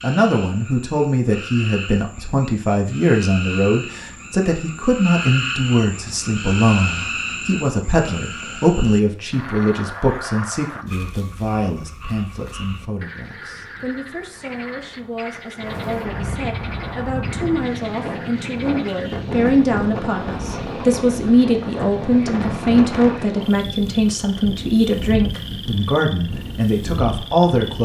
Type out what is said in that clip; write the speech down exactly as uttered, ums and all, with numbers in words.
Another one, who told me that he had been twenty-five years on the road, said that he could not endure to sleep alone. He was a peddler, openly of cheap religious books and secretly of the vilest pamphlets and photographs. When we first saw her, she was, as I have already said, about two miles off into windward, bearing down upon us. This was immediately opened in the faint hope that it might contain something to eat or drink. In the garden, and they took off all their clothes